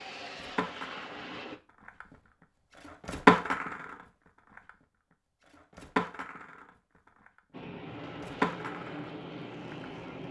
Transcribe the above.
(no speech)